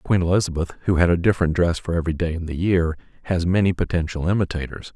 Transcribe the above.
Queen Elizabeth, who had a different dress for every day in the year, has many potential imitators.